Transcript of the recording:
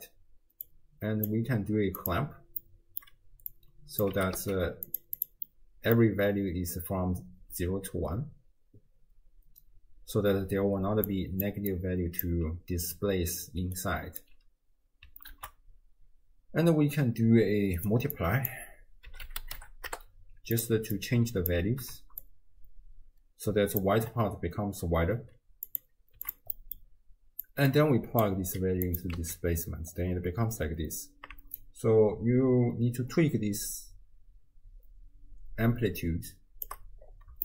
and we can do a clamp so that every value is from 0 to 1, so that there will not be negative value to displace inside. And we can do a multiply just to change the values, so that the white part becomes wider. And then we plug this value into displacement, then it becomes like this. So you need to tweak this amplitude